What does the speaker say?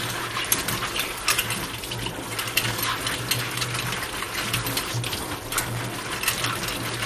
(no speech)